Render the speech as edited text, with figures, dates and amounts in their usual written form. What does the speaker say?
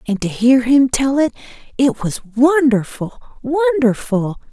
and to hear him tell it, it was wonderful, wonderful.